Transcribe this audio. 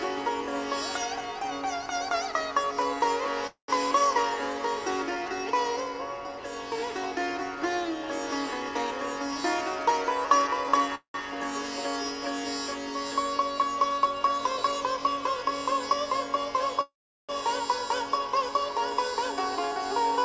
(no speech)